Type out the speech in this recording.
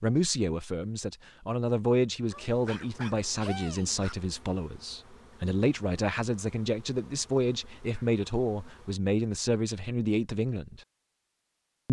Ramusio affirms that on another voyage he was killed and eaten by savages in sight of his followers, and a late writer hazards the conjecture that this voyage, if made at all, was made in the service of Henry VIII of England.